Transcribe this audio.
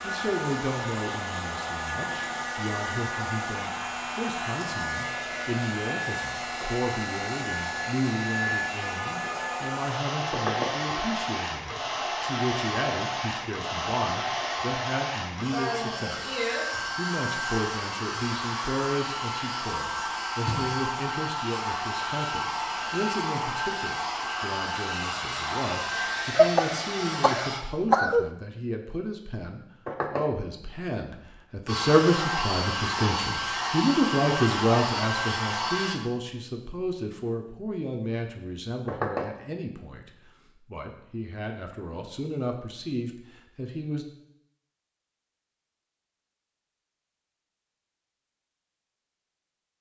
We certainly don't know enormously much beyond hearing them most handsomely in New York as a Corby-ated and newly landed airman, and my having tremendously appreciated it. To which he added, he scarce knew why, that had an immediate success. He much pleased Answer these inquiries as he could, listening with interest yet with discomfort. The incident in particular, grand journalist as he was, the thing that seemingly supposed of him that he had put his pen, oh, his pen, at the service of private distinction. He would have liked as well to ask her how feasible she supposed it for a poor young man to resemble her at any point. But he had, after all, soon enough perceived that he was